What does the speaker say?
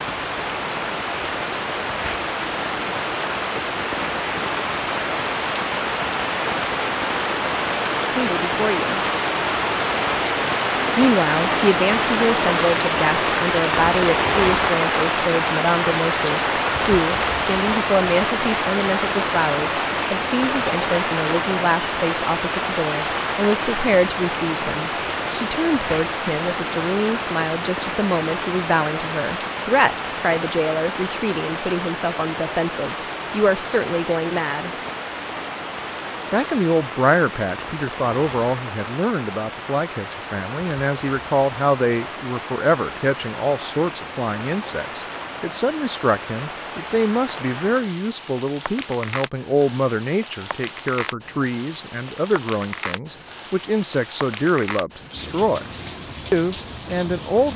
Table before you. Meanwhile, he advanced to the assemblage of guests under a battery of curious glances towards Madame de Morcerf, who, standing before a mantelpiece ornamented with flowers, had seen his entrance in a looking-glass placed opposite the door, and was prepared to receive him. She turned towards him with a serene smile just at the moment he was bowing to her. "Threats!" cried the jailer, retreating and putting himself on the defensive. "You are certainly going mad." Back in the old briar patch, Peter thought over all he had learned about the flycatcher family, and as he recalled how they were forever catching all sorts of flying insects, it suddenly struck him that they must be very useful little people in helping Old Mother Nature take care of her trees and other growing things which insects so dearly love to destroy. And an old